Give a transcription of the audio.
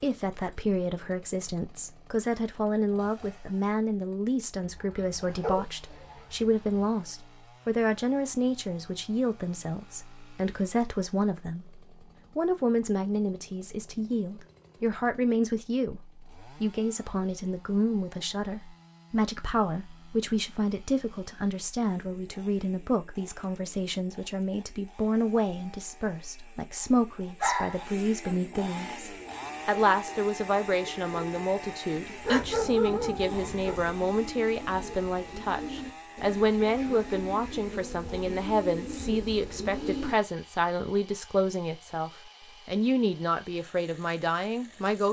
If at that period of her existence Cosette had fallen in love with a man in the least unscrupulous or debauched, she would have been lost, for there are generous natures which yield themselves, and Cosette was one of them. One of woman's magnanimities is to yield. Your heart remains with you. You gaze upon it in the gloom with a shudder. Magic power, which we should find it difficult to understand were we to read in a book these conversations which are made to be borne away and dispersed, like smoke wreaths by the breeze beneath the leaves. At last there was a vibration among the multitude, each seeming to give his neighbor a momentary aspen-like touch, as when men who have been watching for something in the heavens see the expected presence silently disclosing itself. "And you need not be afraid of my dying. My ghost